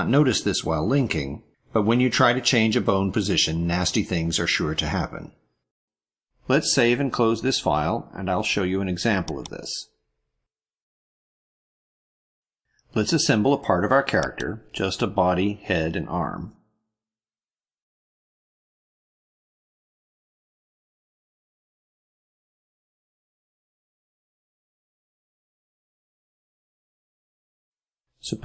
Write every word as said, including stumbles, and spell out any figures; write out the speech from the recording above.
notice this while linking, but when you try to change a bone position, nasty things are sure to happen. Let's save and close this file, and I'll show you an example of this. Let's assemble a part of our character, just a body, head, and arm.